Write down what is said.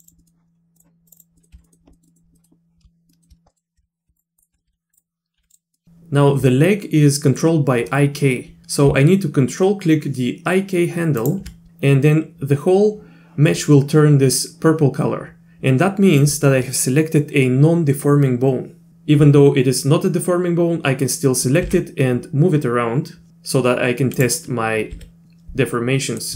Now the leg is controlled by IK, so I need to control click the IK handle, and then the whole mesh will turn this purple color. And that means that I have selected a non-deforming bone. Even though it is not a deforming bone, I can still select it and move it around so that I can test my deformations.